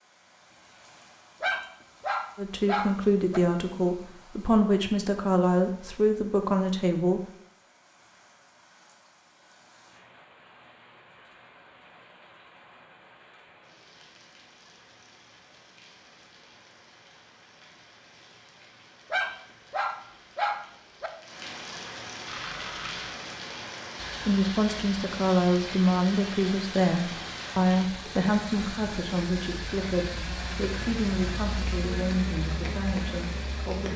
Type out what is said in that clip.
To concluded the article, upon which Mr. Carlyle threw the book on the table. In response to Mr. Carlyle's demand if he was there, the handsome carpet on which it flickered, the exceedingly comfortable arrangement of the furniture,